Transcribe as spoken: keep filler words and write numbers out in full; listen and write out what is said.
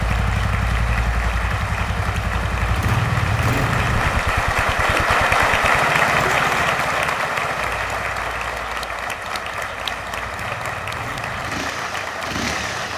(no speech)